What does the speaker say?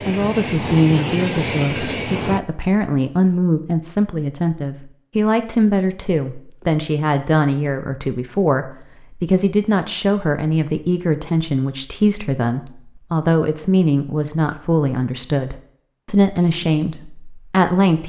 As all this was being revealed to Philip, he sat apparently unmoved and simply attentive. He liked him better, too, than she had done a year or two before, because he did not show her any of the eager attention which teased her then, although its meaning was not fully understood. Obstinate and ashamed. At length